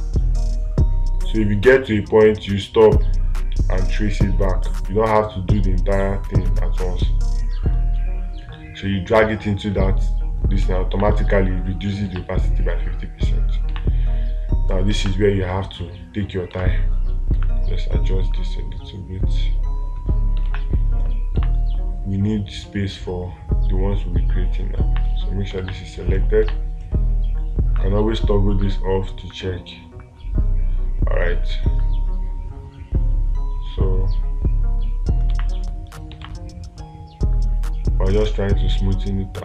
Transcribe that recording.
So if you get to a point, you stop and trace it back. You don't have to do the entire thing at once. So you drag it into that, this automatically reduces the opacity by 50%. Now this is where you have to take your time. Let's adjust this a little bit. We need space for the ones we'll be creating now. So make sure this is selected. You can always toggle this off to check. Alright. So I'm just trying to smoothen it out.